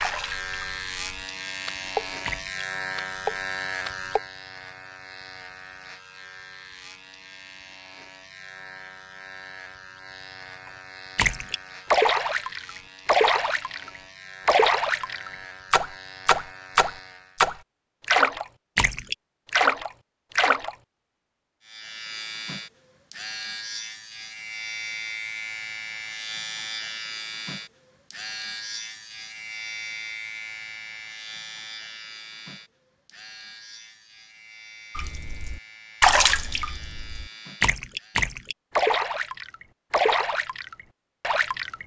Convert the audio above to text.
(no speech)